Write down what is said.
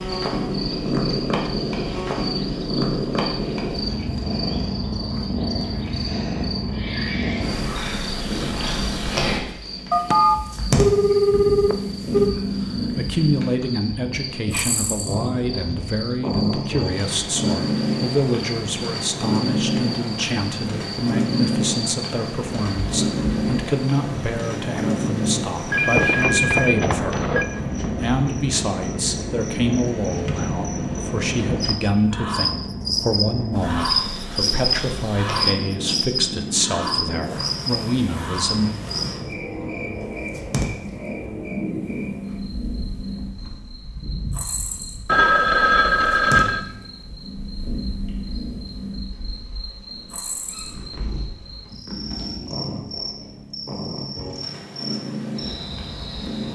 Accumulating an education of a wide and varied and curious sort, the villagers were astonished and enchanted at the magnificence of their performance, and could not bear to have them stop, but he was afraid of her. And besides, there came a lull now, for she had begun to think. For one moment, her petrified gaze fixed itself there. Rowena was in